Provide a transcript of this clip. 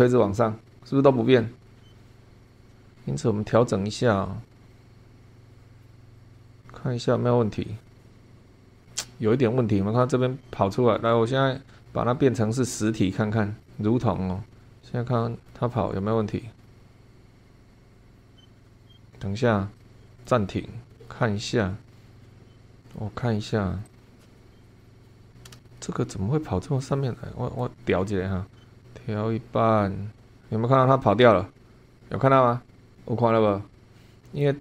垂直往上，是不是都不变？因此我们调整一下，看一下有没有问题。有一点问题，我们看这边跑出来。来，我现在把它变成是实体看看，如同哦。现在看它跑有没有问题？等一下，暂停，看一下。我看一下，这个怎么会跑这么上面来？我调一下哈，调一半，有没有看到它跑掉了？有看到吗？有看到不？因为